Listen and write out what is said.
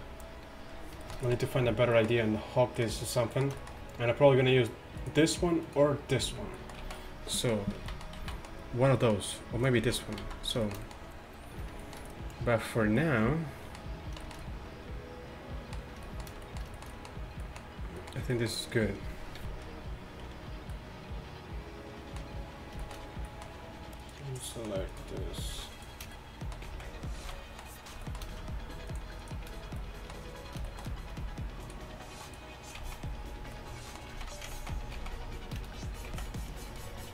I need to find a better idea and hook this or something. And I'm probably gonna use this one or this one. So one of those, or maybe this one. So, but for now, I think this is good. Select this.